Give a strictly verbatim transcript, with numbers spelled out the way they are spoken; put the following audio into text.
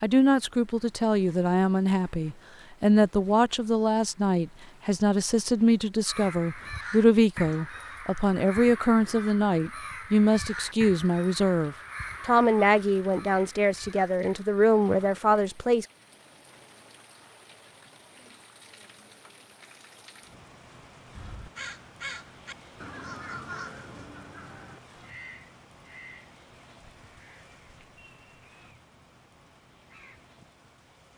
I do not scruple to tell you that I am unhappy, and that the watch of the last night has not assisted me to discover Ludovico. Upon every occurrence of the night, you must excuse my reserve. Tom and Maggie went downstairs together into the room where their father's place.